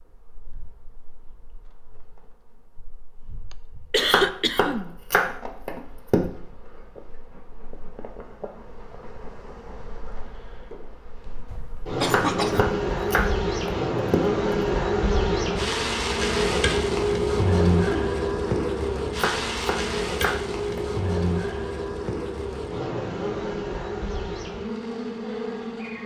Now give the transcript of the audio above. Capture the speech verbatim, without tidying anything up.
(no speech)